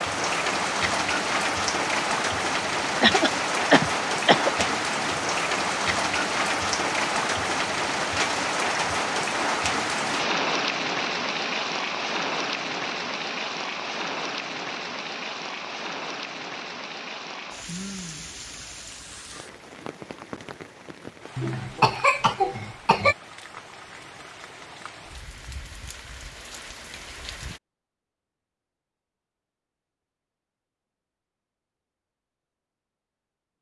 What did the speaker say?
(no speech)